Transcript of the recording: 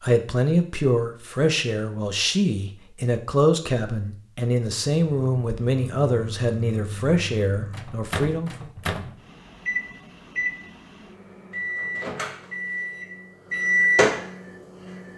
I had plenty of pure, fresh air, while she, in a closed cabin and in the same room with many others, had neither fresh air nor freedom.